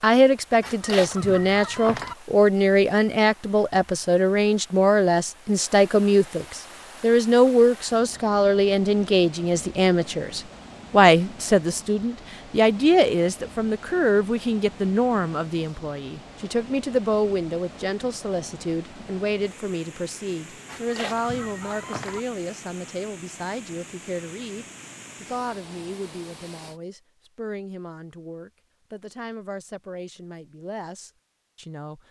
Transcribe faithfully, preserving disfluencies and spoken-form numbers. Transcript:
I had expected to listen to a natural, ordinary, unactable episode arranged more or less in steichomuthics. There is no work so scholarly and engaging as The Amateurs. Why, said the student, the idea is that from the curve we can get the norm of the employee. She took me to the bow window with gentle solicitude and waited for me to proceed. There is a volume of Marcus Aurelius on the table beside you if you care to read. The thought of me would be with him always, spurring him on to work, that the time of our separation might be less. You know,